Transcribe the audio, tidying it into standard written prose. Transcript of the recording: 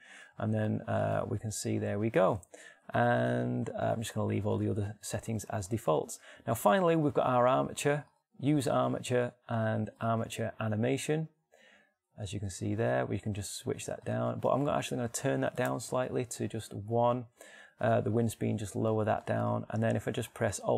And then we can see there we go. And I'm just going to leave all the other settings as defaults. Now finally, we've got our armature, use armature and armature animation. As you can see there, we can just switch that down, but I'm actually going to turn that down slightly to just 1. The wind speed, just lower that down, and then if I just press Alt